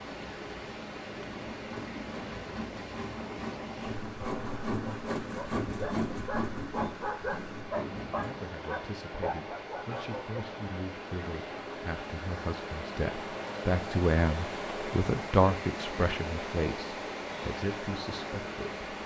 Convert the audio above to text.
Barbara had anticipated when she first removed Billy after her husband's death back to Anne with a dark expression of face, as if he suspected.